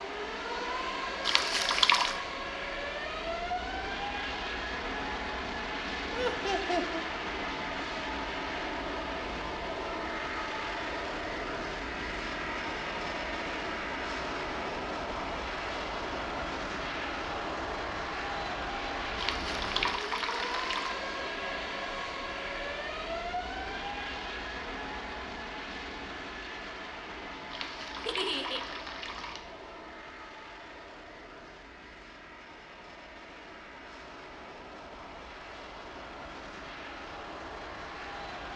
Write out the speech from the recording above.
(no speech)